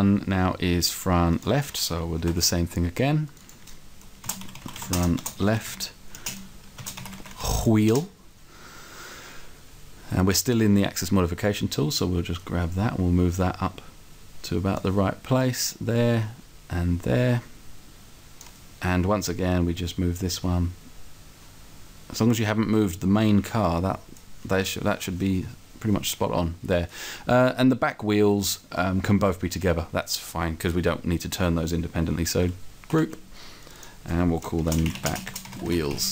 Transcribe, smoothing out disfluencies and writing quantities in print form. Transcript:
now is front left, so we'll do the same thing again. Front left wheel. And we're still in the axis modification tool, so we'll just grab that and we'll move that up to about the right place, there and there. And once again, we just move this one. As long as you haven't moved the main car, that should be pretty much spot on there. And the back wheels can both be together. That's fine, because we don't need to turn those independently. So group, and we'll call them back wheels.